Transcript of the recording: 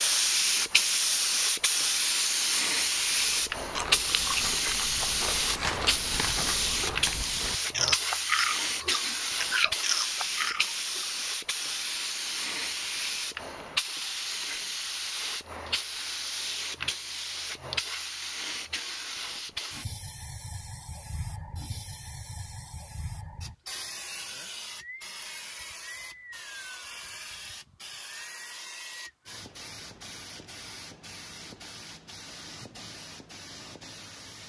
(no speech)